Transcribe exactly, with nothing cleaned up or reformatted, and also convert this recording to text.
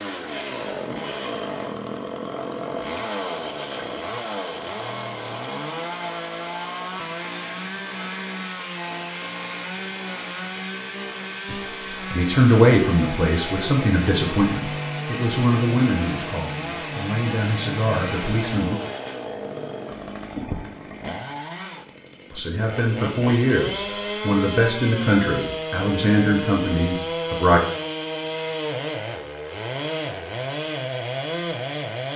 And he turned away from the place with something of disappointment. It was one of the women who was calling, and laying down his cigar, the policeman looked. It had been for four years, one of the best in the country, Alexander and Company of Rocky.